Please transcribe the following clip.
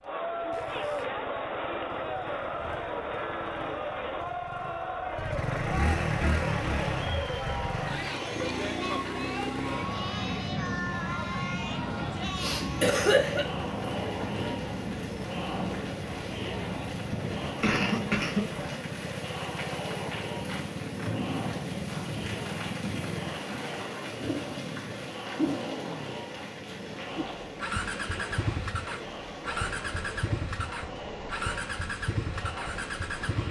(no speech)